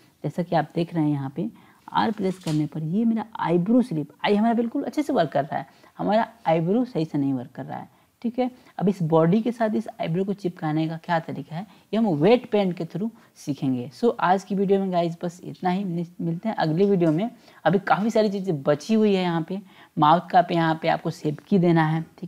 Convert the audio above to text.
जैसा कि आप देख रहे हैं यहाँ पे R प्रेस करने पर ये मेरा आईब्रो स्लिप, आई हमारा बिल्कुल अच्छे से वर्क कर रहा है, हमारा आईब्रो सही से नहीं वर्क कर रहा है। ठीक है, अब इस बॉडी के साथ इस आईब्रो को चिपकाने का क्या तरीका है ये हम वेट पेन के थ्रू सीखेंगे। सो आज की वीडियो में गाइज बस इतना ही, मिलते हैं अगली वीडियो में। अभी काफ़ी सारी चीज़ें बची हुई है यहाँ पे, माउथ का पे यहाँ पे आपको सेप की देना है। ठीक